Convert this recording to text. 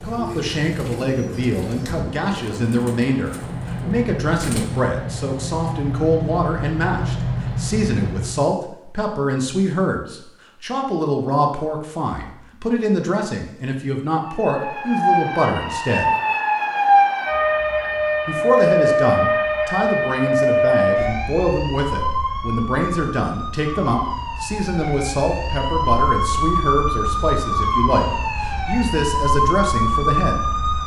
Cut off the shank of a leg of veal and cut gashes in the remainder. Make a dressing of bread, soaked soft in cold water and mashed. Season it with salt, pepper, and sweet herbs. Chop a little raw pork fine. Put it in the dressing, and if you have not pork, use a little butter instead. Before the head is done, tie the brains in a bag and boil them with it. When the brains are done, take them up, season them with salt, pepper, butter, and sweet herbs or spices if you like. Use this as a dressing for the head.